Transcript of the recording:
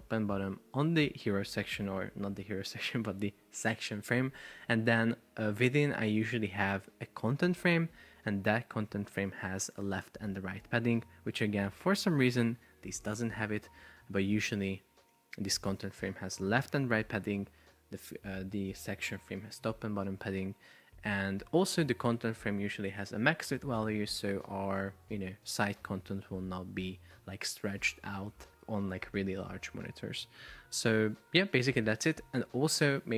open button on the hero section, or not the hero section, but the section frame. And then within I usually have a content frame, and that content frame has a left and the right padding, which again, for some reason, this doesn't have it, but usually this content frame has left and right padding, the section frame has top and bottom padding, and also the content frame usually has a max width value, so our site content will not be like stretched out on like really large monitors. So yeah, basically that's it. And also maybe